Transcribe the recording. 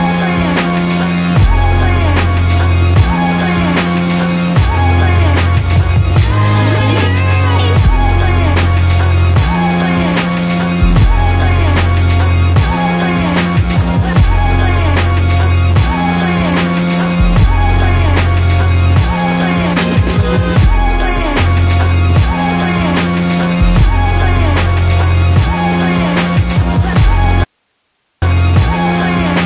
(no speech)